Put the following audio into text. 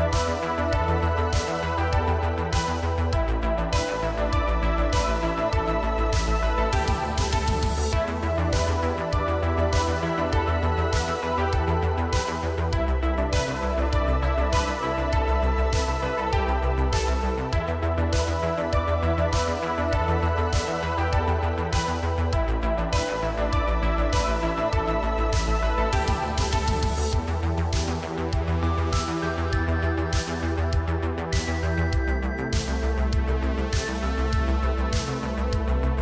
(no speech)